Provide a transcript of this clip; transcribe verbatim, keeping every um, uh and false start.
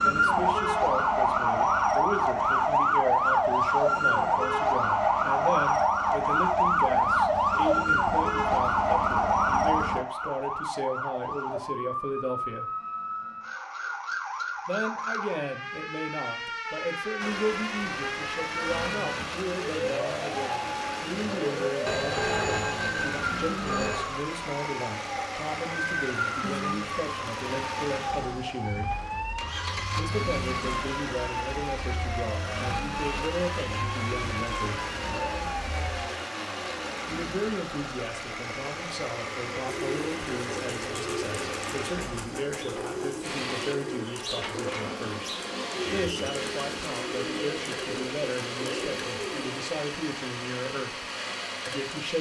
When the switch to start gets made, the wizard taking the air after a short flight falls to ground, and then, with the lifting gas aiding in pulling the craft upward, the airship started to sail high over the city of Philadelphia. Then again, it may not, but it certainly will be easier to shift around up here than there again. Even here there is a lot of gentleness, very small device, Tom and Mister Davis began an inspection of the electrical and other machinery. Mister Fenwick was busy writing other letters to John, and he paid little attention to the young inventor. He was very enthusiastic, and Tom himself was not a little pleased at his success, but certainly the airship proved to be a very dubious proposition at first. This satisfied Tom that the airship would be better than the inspection, and he decided to return nearer Earth. Yet he